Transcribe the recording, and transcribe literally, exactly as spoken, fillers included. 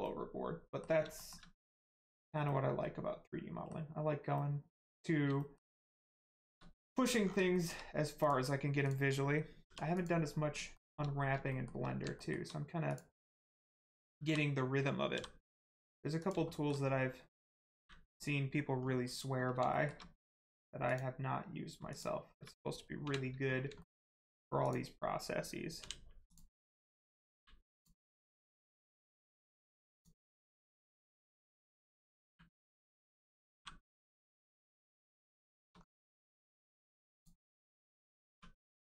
overboard, but that's kind of what I like about three D modeling. I like going to pushing things as far as I can get them visually. I haven't done as much unwrapping in Blender too, so I'm kind of getting the rhythm of it. There's a couple tools that I've seen people really swear by that I have not used myself. It's supposed to be really good for all these processes.